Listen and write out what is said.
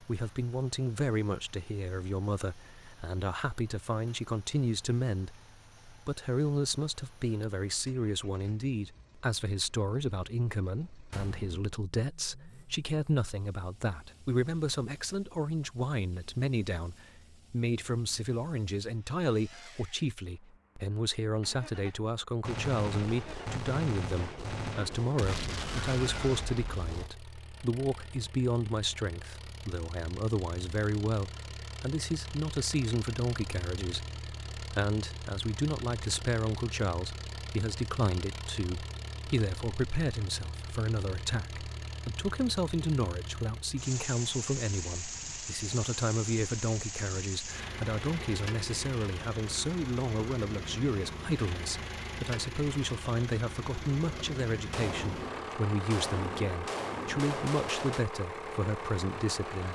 We have been wanting very much to hear of your mother, and are happy to find she continues to mend. But her illness must have been a very serious one indeed. As for his stories about Inkerman and his little debts, she cared nothing about that. We remember some excellent orange wine at Manydown, made from Seville oranges entirely, or chiefly. N was here on Saturday to ask Uncle Charles and me to dine with them, as tomorrow, but I was forced to decline it. The walk is beyond my strength, though I am otherwise very well, and this is not a season for donkey carriages. And, as we do not like to spare Uncle Charles, he has declined it too. He therefore prepared himself for another attack, and took himself into Norwich without seeking counsel from anyone. This is not a time of year for donkey carriages, and our donkeys are necessarily having so long a run of luxurious idleness that I suppose we shall find they have forgotten much of their education when we use them again. Truly much the better for her present discipline.